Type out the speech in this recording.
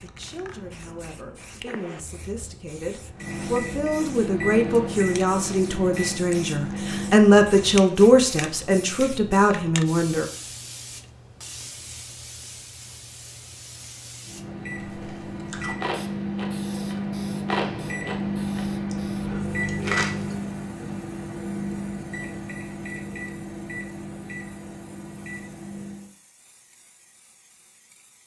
The children, however, being less sophisticated, were filled with a grateful curiosity toward the stranger, and left the chill doorsteps and trooped about him in wonder.